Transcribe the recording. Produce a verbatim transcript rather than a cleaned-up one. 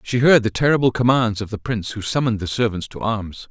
She heard the terrible commands of the prince, who summoned the servants to arms.